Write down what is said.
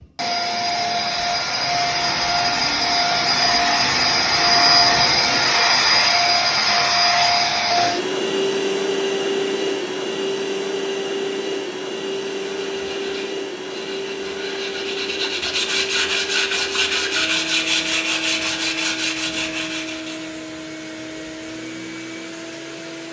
(no speech)